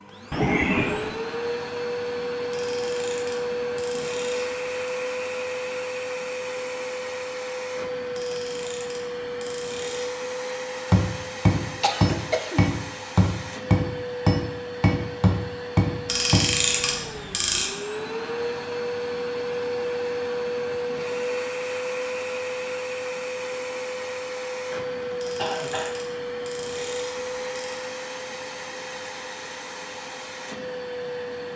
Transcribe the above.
(no speech)